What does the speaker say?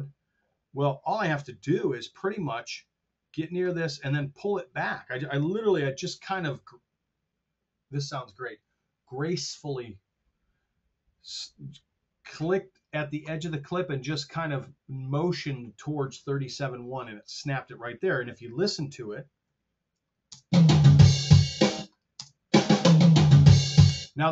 Well, all I have to do is pretty much get near this and then pull it back. I literally just kind of, this sounds great, gracefully clicked at the edge of the clip and just kind of motioned towards 37.1, and it snapped it right there. And if you listen to it,